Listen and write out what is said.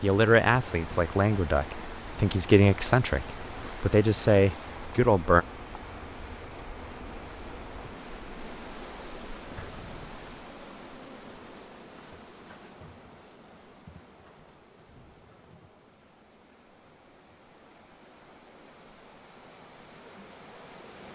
The illiterate athletes like Languedoc think he's getting eccentric, but they just say, good old Burn.